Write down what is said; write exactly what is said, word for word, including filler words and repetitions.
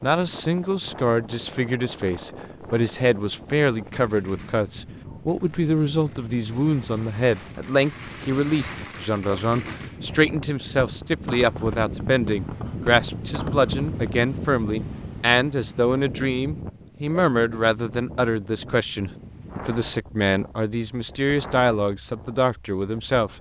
Not a single scar disfigured his face, but his head was fairly covered with cuts. What would be the result of these wounds on the head? At length, he released Jean Valjean, straightened himself stiffly up without bending, grasped his bludgeon again firmly, and, as though in a dream, he murmured rather than uttered this question. For the sick man are these mysterious dialogues of the doctor with himself.